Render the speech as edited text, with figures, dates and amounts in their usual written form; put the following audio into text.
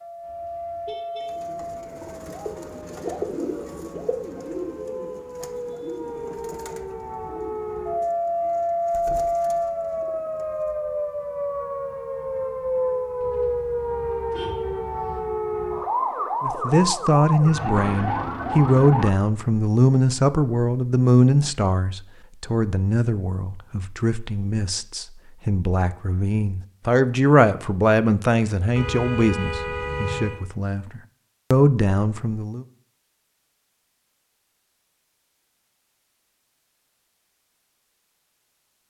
With this thought in his brain, he rode down from the luminous upper world of the moon and stars toward the nether world of drifting mists and black ravine. "Served you right for blabbing things that ain't your business," he shook with laughter. Rode down from the